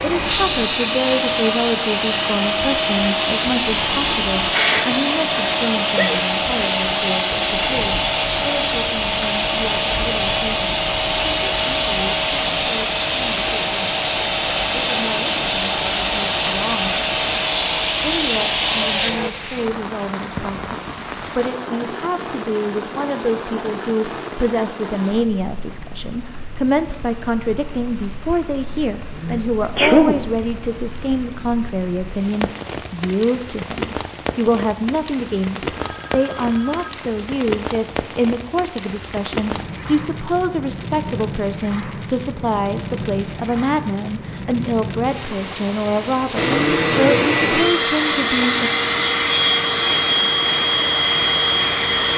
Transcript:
It is a habit to reevaluate these common questions as much as possible, and we must refrain from being entirely absorbed of the pure, colorful innocence yet without thinking. For such inquiry, philosophers indicate that it is not irrelevant that we can go on. Intellect and indeed praise is always expected, but if we have to do with one of those people who, possessed with a mania of discussion, commence by contradicting before they hear, and who are always ready to sustain the contrary opinion, yield to him. You will have nothing to gain with it. They are not so used if, in the course of a discussion, you suppose a respectable person to supply the place of a madman, an ill-bred person, or a robber, or you suppose him to be